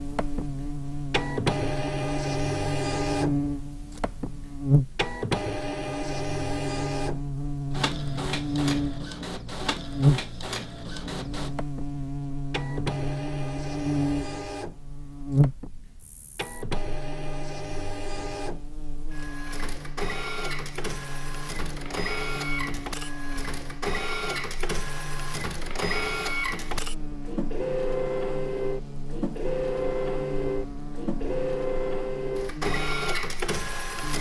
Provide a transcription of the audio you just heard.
(no speech)